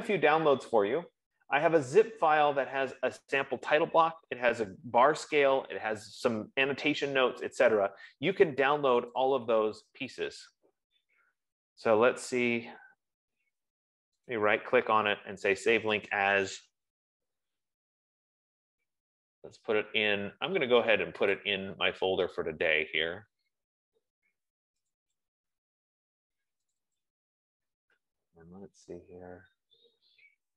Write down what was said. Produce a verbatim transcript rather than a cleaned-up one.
a few downloads for you. I have a zip file that has a sample title block. It has a bar scale. It has some annotation notes, et cetera. You can download all of those pieces. So let's see. Let me right click on it and say save link as. Let's put it in. I'm going to go ahead and put it in my folder for today here. And let's see here.